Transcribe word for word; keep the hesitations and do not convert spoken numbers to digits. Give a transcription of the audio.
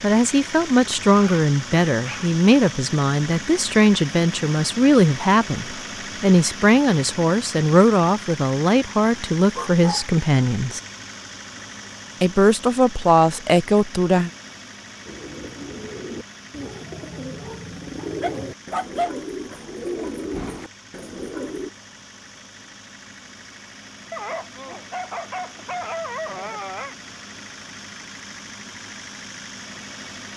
But as he felt much stronger and better, he made up his mind that this strange adventure must really have happened, and he sprang on his horse and rode off with a light heart to look for his companions. A burst of applause echoed through the